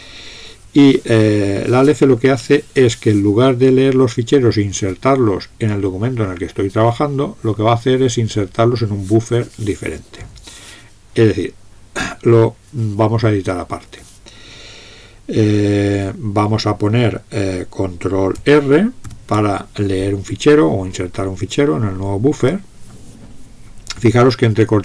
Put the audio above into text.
Y la Aleph lo que hace es que en lugar de leer los ficheros e insertarlos en el documento en el que estoy trabajando, lo que va a hacer es insertarlos en un buffer diferente. Es decir, lo vamos a editar aparte. Vamos a poner control R para leer un fichero o insertar un fichero en el nuevo buffer. Fijaros que entre